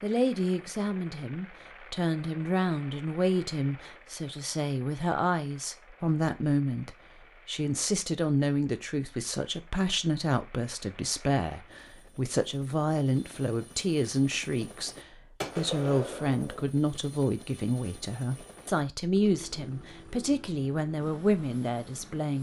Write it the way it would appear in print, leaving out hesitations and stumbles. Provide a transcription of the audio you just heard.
The lady examined him, turned him round and weighed him, so to say, with her eyes. From that moment, she insisted on knowing the truth with such a passionate outburst of despair, with such a violent flow of tears and shrieks, that her old friend could not avoid giving way to her. The sight amused him, particularly when there were women there displaying